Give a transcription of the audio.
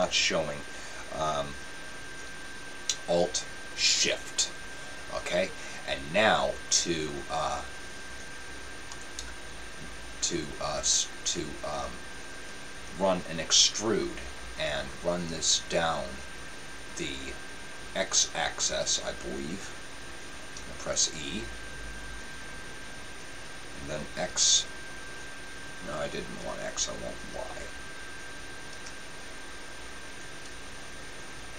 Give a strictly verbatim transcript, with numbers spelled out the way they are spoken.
not showing. Um, Alt Shift. Okay, and now to uh, to uh, to um, run an extrude and run this down the x-axis, I believe. I'll press E, and then X. No, I didn't want X. I want Y.